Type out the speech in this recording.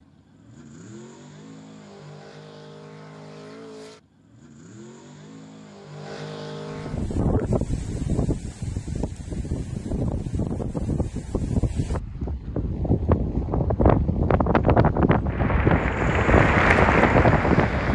(no speech)